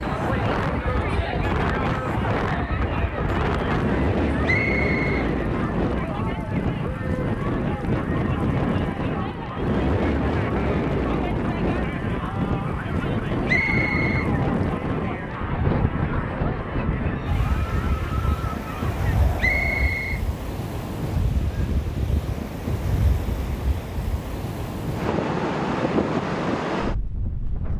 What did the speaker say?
(no speech)